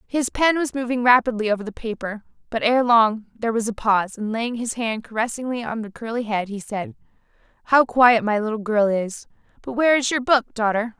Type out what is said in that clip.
His pen was moving rapidly over the paper, but ere long there was a pause, and laying his hand caressingly on the curly head, he said, "How quiet my little girl is! But where is your book, daughter?"